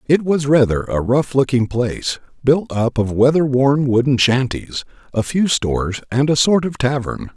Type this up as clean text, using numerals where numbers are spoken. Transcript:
It was rather a rough-looking place, built up of weather-worn wooden shanties, a few stores, and a sort of tavern.